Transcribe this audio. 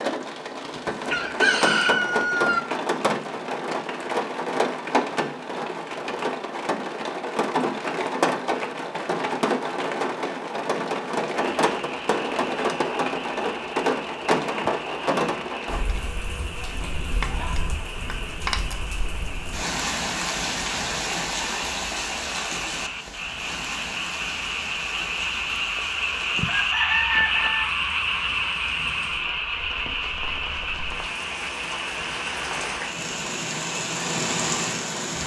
(no speech)